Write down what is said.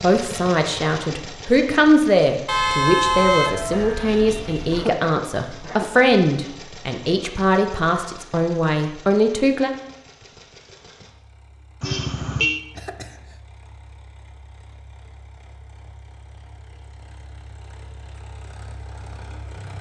Both sides shouted, "Who comes there?" To which there was a simultaneous and eager answer, "A friend," and each party passed its own way, only too glad.